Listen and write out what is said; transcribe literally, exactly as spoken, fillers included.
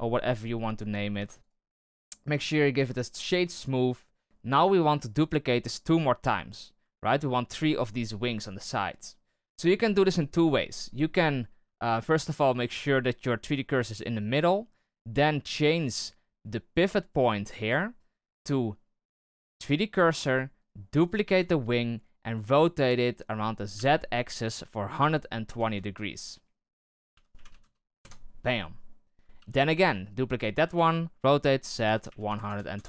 or whatever you want to name it. Make sure you give it a shade smooth. Now we want to duplicate this two more times, right? We want three of these wings on the sides. So you can do this in two ways. You can, uh, first of all, make sure that your three D cursor is in the middle, then change the pivot point here to three D cursor, duplicate the wing, and rotate it around the Z-axis for one hundred twenty degrees. Bam. Then again, duplicate that one, rotate Z one hundred